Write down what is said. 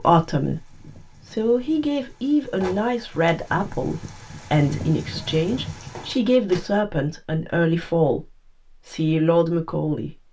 autumn. So he gave Eve a nice red apple, and in exchange she gave the serpent an early fall. See Lord Macaulay.